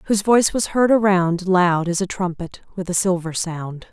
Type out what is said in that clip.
whose voice was heard around loud as a trumpet with a silver sound.